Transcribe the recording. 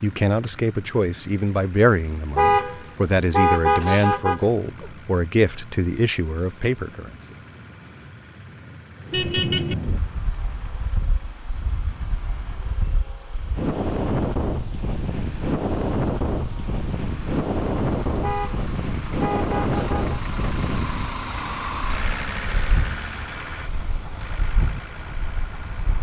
You cannot escape a choice even by burying the money, for that is either a demand for gold or a gift to the issuer of paper currency.